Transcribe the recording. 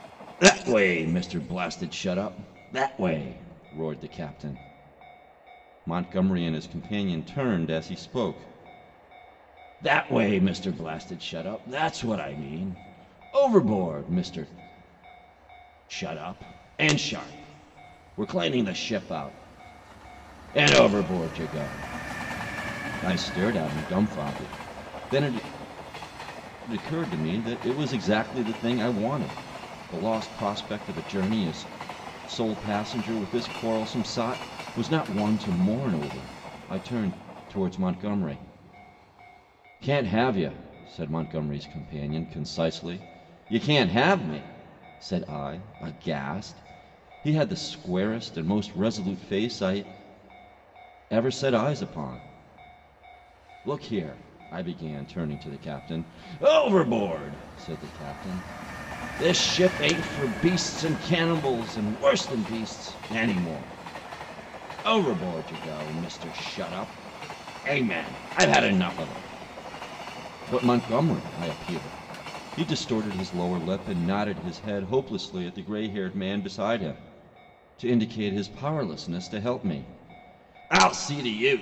That way, Mr. Blasted Shut Up. That way, roared the captain. Montgomery and his companion turned as he spoke. That way, Mr. Blasted Shut Up. That's what I mean. Overboard, Mr. Shut Up. And sharp. We're cleaning the ship out. And overboard you go. I stared at him, dumbfounded. Then it occurred to me that it was exactly the thing I wanted. The lost prospect of a journey as sole passenger with this quarrelsome sot was not one to mourn over. I turned towards Montgomery. Can't have you, said Montgomery's companion concisely. You can't have me, said I, aghast. He had the squarest and most resolute face I ever set eyes upon. Look here, I began, turning to the captain. Overboard, said the captain. This ship ain't for beasts and cannibals and worse than beasts anymore. Overboard you go, Mr. Shut Up. Amen. I've had enough of it. But Montgomery, I appealed. He distorted his lower lip and nodded his head hopelessly at the gray-haired man beside him, to indicate his powerlessness to help me. I'll see to you,